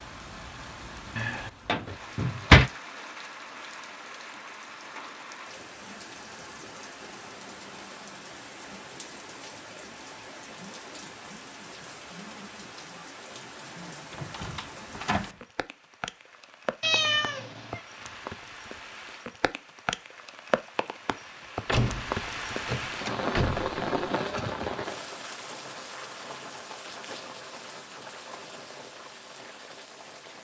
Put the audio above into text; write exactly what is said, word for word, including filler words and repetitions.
(no speech)